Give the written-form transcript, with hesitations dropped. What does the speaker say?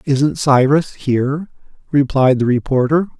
"Isn't Cyrus here?" replied the reporter.